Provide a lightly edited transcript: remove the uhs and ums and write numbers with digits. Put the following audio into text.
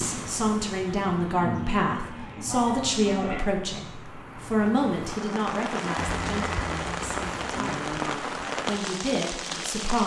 sauntering down the garden path, saw the trio approaching. For a moment he did not recognize the gentleman in the single tie. When he did, surprise